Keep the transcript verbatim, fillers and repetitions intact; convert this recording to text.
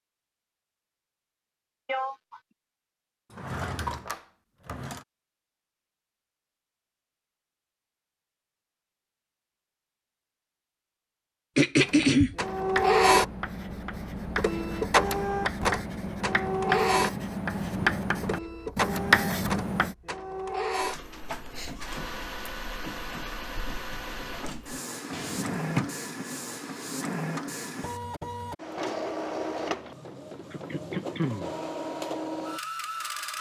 (no speech)